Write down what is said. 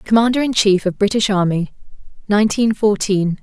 Commander-in-Chief of British Army, 1914.